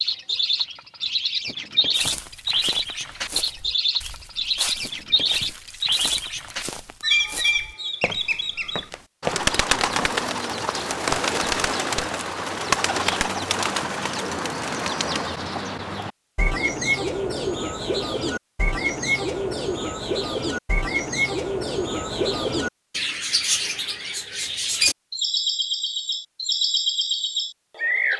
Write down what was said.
(no speech)